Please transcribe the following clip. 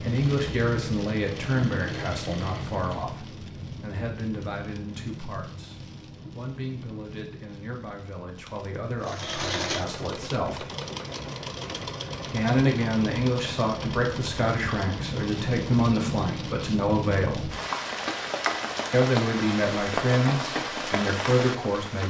An English garrison lay at Turnberry Castle not far off, and had been divided in two parts, one being billeted in a nearby village while the other occupied the castle itself. Again and again the English sought to break the Scottish ranks or to take them on the flank, but to no avail. There they would be met by friends, and their further course made